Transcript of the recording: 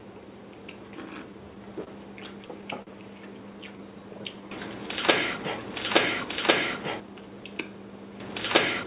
(no speech)